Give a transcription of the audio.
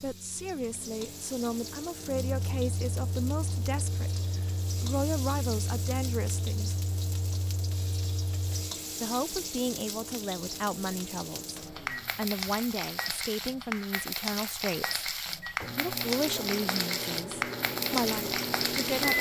But seriously, Tsunomi, I'm afraid your case is of the most desperate. Royal rivals are dangerous things. The hope of being able to live without money troubles, and of one day escaping from these eternal straits. What a foolish illusion this is. My life, to get at